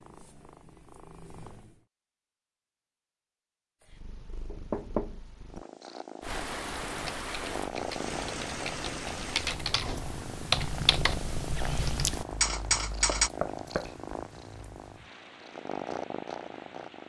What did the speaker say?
(no speech)